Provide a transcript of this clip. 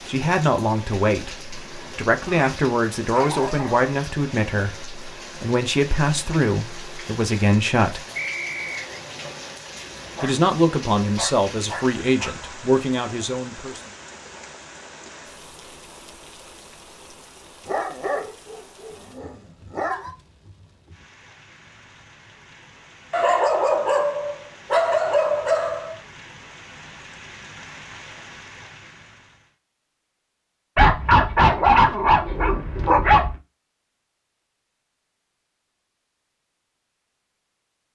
She had not long to wait. Directly afterwards, the door was opened wide enough to admit her, and when she had passed through, it was again shut. He does not look upon himself as a free agent, working out his own personal...